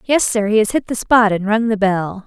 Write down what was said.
Yes, sir, he has hit the spot and rung the bell.